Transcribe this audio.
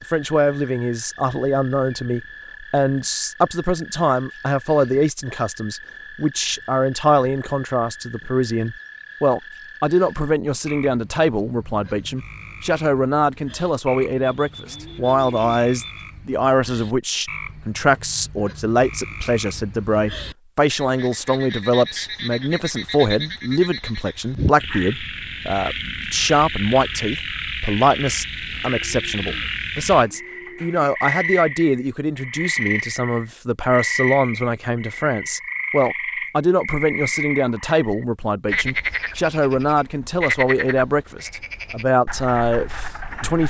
The French way of living is utterly unknown to me, and up to the present time I have followed the Eastern customs, which are entirely in contrast to the Parisian. Well, I do not prevent your sitting down to table, replied Beauchamp. Chateau Renard can tell us while we eat our breakfast. Wild eyes, the irises of which contracts or dilates at pleasure, said Debray. Facial angles strongly developed, magnificent forehead, livid complexion, black beard, sharp and white teeth, politeness unexceptionable. Besides, you know, I had the idea that you could introduce me into some of the Paris salons when I came to France. Well, I do not prevent your sitting down to table, replied Beauchamp. Chateau Renard can tell us while we eat our breakfast. About 20